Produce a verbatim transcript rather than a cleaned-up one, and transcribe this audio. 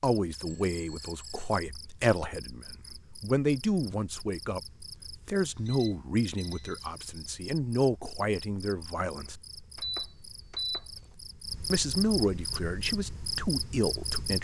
always the way with those quiet, addle-headed men. When they do once wake up, there's no reasoning with their obstinacy and no quieting their violence. Missus Milroy declared she was too ill to enter